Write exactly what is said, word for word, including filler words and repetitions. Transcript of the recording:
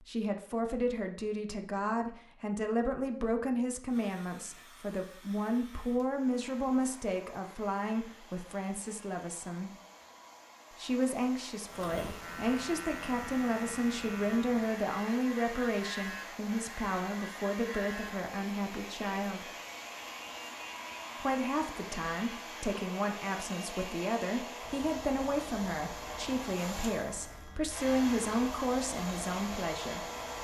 She had forfeited her duty to God and deliberately broken his commandments for the one poor, miserable mistake of flying with Francis Levison. She was anxious for it, anxious that Captain Levison should render her the only reparation in his power before the birth of her unhappy child. Quite half the time, taking one absence with the other, he had been away from her, chiefly in Paris, pursuing his own course and his own pleasure.